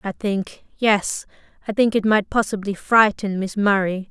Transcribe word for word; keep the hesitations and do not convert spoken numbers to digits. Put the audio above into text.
I think, yes, I think it might possibly frighten Miss Murray.